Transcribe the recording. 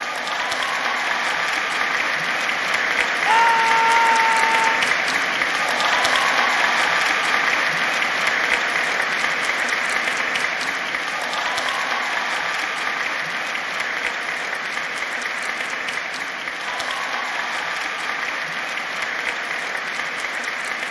(no speech)